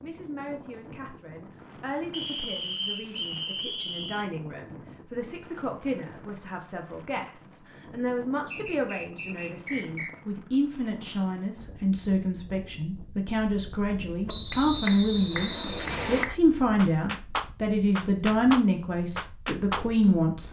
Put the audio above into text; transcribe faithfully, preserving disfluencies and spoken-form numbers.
Missus Merrithew and Catherine early disappeared into the regions of the kitchen and dining room, for the six o'clock dinner was to have several guests, and there was much to be arranged and overseen. With infinite shyness and circumspection, the Countess gradually, half unwillingly, lets him find out that it is the diamond necklace that the Queen wants.